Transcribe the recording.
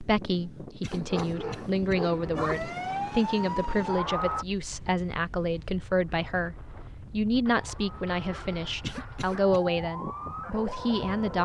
Becky, he continued, lingering over the word, thinking of the privilege of its use as an accolade conferred by her. You need not speak when I have finished. I'll go away then. Both he and the doctor